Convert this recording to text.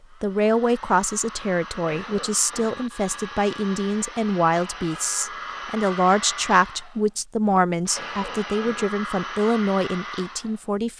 The railway crosses a territory which is still infested by Indians and wild beasts, and a large tract which the Mormons, after they were driven from Illinois in 1845,